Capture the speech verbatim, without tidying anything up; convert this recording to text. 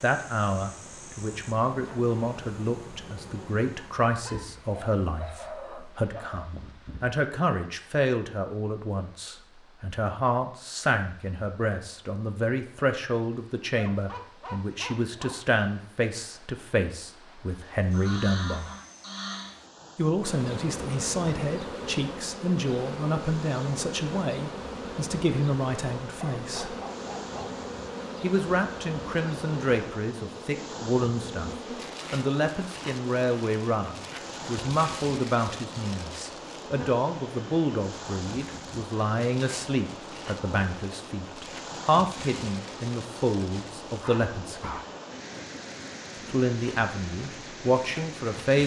That hour to which Margaret Wilmot had looked as the great crisis of her life had come, and her courage failed her all at once, and her heart sank in her breast on the very threshold of the chamber in which she was to stand face to face with Henry Dunbar. You will also notice that his side head, cheeks and jaw run up and down in such a way as to give him a right-angled face. He was wrapped in crimson draperies of thick woolen stuff, and the leopard skin railway rug was muffled about his knees. A dog of the bulldog breed was lying asleep at the banker's feet, half hidden in the folds of the leopard skin. In the avenue, watching for a favour